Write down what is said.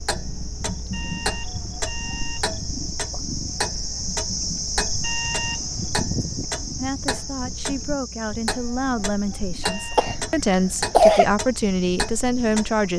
And at this thought, she broke out into loud lamentations. Intense took the opportunity to send home charges